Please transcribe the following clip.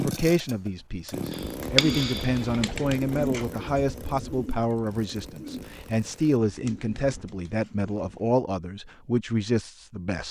application of these pieces, everything depends on employing a metal with the highest possible power of resistance, and steel is incontestably that metal of all others which resists the best.